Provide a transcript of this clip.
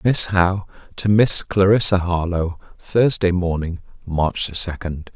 Miss Howe to Miss Clarissa Harlowe, Thursday morning, March 2nd.